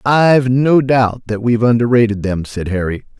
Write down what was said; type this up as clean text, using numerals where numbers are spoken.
"I've no doubt that we've underrated them," said Harry.